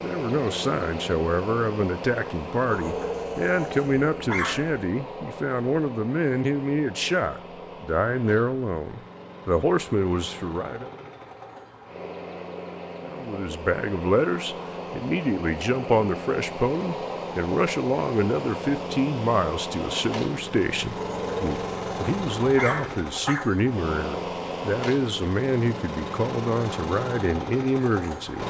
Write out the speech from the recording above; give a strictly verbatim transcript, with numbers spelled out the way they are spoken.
There were no signs, however, of an attacking party, and coming up to the shanty, he found one of the men whom he had shot, dying there alone. The horseman was to ride up with his bag of letters, immediately jump on the fresh pony, and rush along another fifteen miles to a similar station. But he was laid off as supernumerary, that is, a man who could be called on to ride in any emergency.